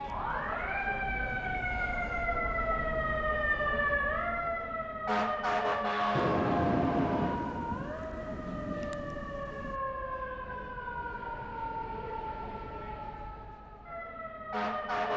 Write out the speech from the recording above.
(no speech)